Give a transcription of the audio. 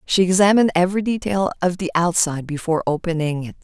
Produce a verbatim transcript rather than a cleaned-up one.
She examined every detail of the outside before opening it.